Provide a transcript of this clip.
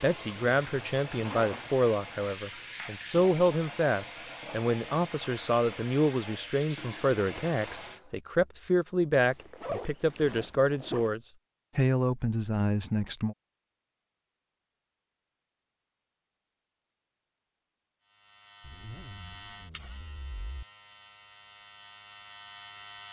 Betsy grabbed her champion by the forelock, however, and so held him fast, and when the officers saw that the mule was restrained from further attacks, they crept fearfully back and picked up their discarded swords. Hale opened his eyes next morning.